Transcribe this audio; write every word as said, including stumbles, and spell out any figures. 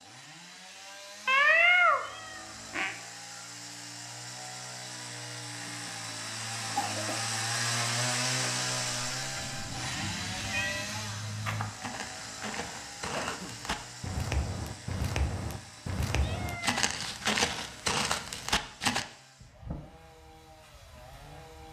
(no speech)